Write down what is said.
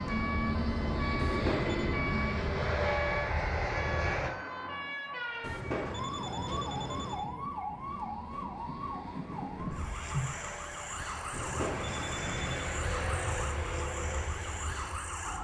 (no speech)